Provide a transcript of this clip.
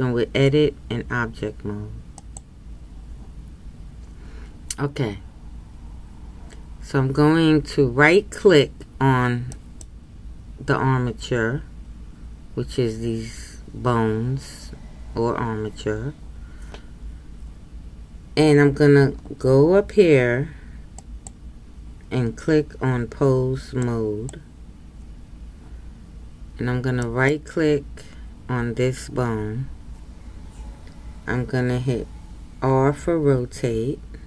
with edit and object mode. Okay, so I'm going to right click on the armature, which is these bones or armature, and I'm gonna go up here and click on pose mode, and I'm gonna right click on this bone. I'm gonna hit R for rotate,